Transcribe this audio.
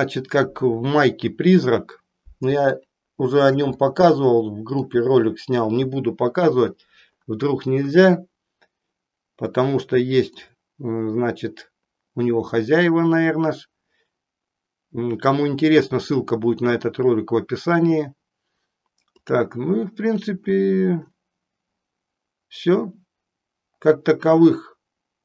значит, как в майке призрак. Но я уже о нем показывал, в группе ролик снял. Не буду показывать. Вдруг нельзя. Потому что есть, значит, у него хозяева, наверное. Кому интересно, ссылка будет на этот ролик в описании. Так, ну и в принципе все. Как таковых